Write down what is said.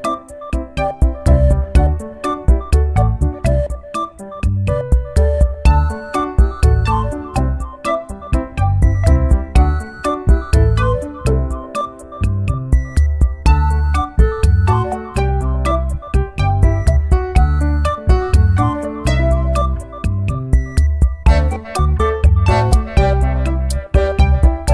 (no speech)